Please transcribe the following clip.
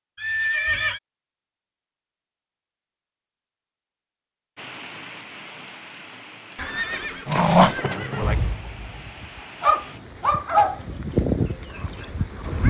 More like